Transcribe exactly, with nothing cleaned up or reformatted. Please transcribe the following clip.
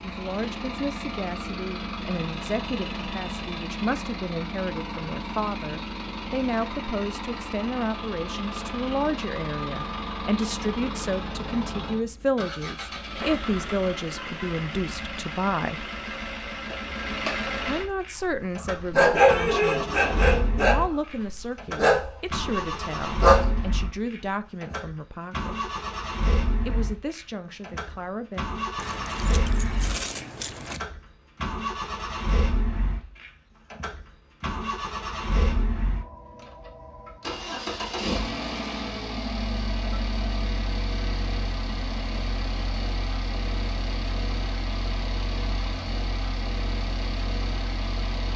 With large business sagacity and an executive capacity which must have been inherited from their father, they now propose to extend their operations to a larger area and distribute soap to contiguous villages, if these villages could be induced to buy. "I'm not certain," said Rebecca conscientiously, "but I'll look in the circular. It's sure to tell," and she drew the document from her pocket. It was at this juncture that Clara Beth